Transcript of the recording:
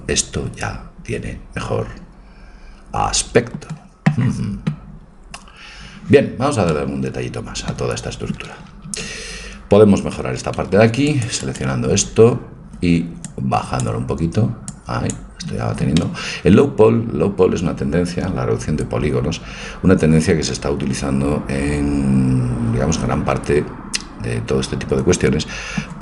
esto ya tiene mejor aspecto. Bien, vamos a darle un detallito más a toda esta estructura. Podemos mejorar esta parte de aquí, seleccionando esto y bajándolo un poquito. Ahí, esto ya va teniendo. El low poly es una tendencia, la reducción de polígonos, una tendencia que se está utilizando en, digamos, gran parte de todo este tipo de cuestiones,